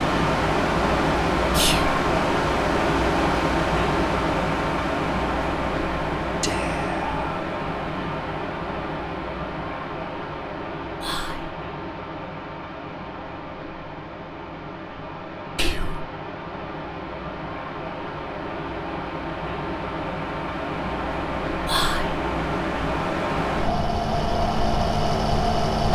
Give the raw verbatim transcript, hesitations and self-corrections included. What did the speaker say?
(no speech)